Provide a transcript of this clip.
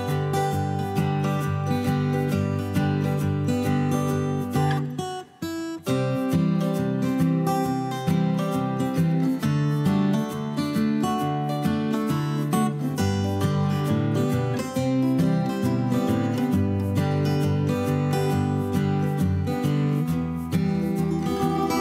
(no speech)